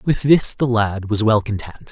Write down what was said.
With this the lad was well content,